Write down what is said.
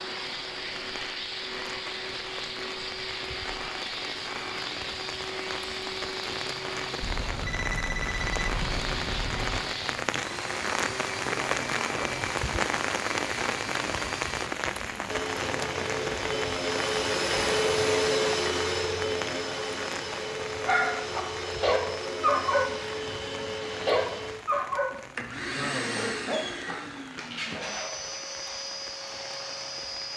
(no speech)